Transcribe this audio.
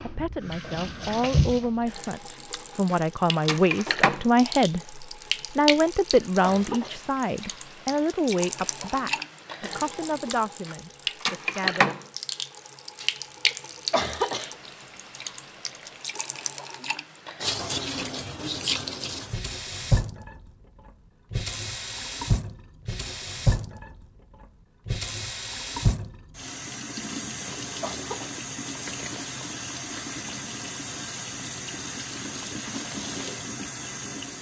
I patted myself all over my front, from what I call my waist up to my head. Now I went a bit round each side, and a little way up the back. The coffin of a document, the scabbard.